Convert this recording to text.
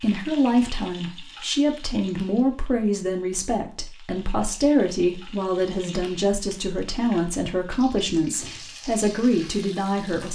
In her lifetime, she obtained more praise than respect, and posterity, while it has done justice to her talents and her accomplishments, has agreed to deny her a